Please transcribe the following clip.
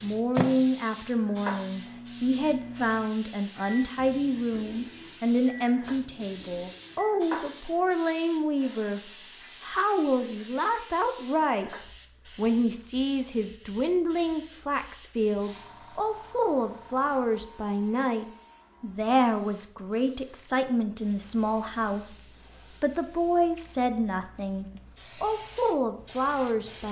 Morning after morning he had found an untidy room and an empty table. Oh, the poor lame weaver! How will he laugh outright when he sees his dwindling flax field all full of flowers by night! There was great excitement in the small house, but the boys said nothing. All full of flowers by